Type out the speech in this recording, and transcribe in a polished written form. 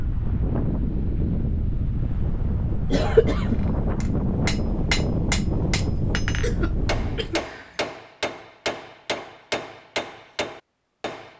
(no speech)